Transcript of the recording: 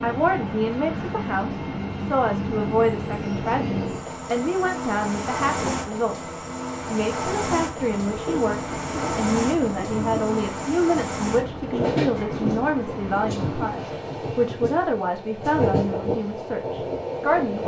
I warned the inmates of the house, so as to avoid a second tragedy, and we went down with the happiest results. We made for the factory in which he worked, and he knew that he had only a few minutes in which to conceal this enormously valuable prize, which would otherwise be found on him when he was searched. Gardner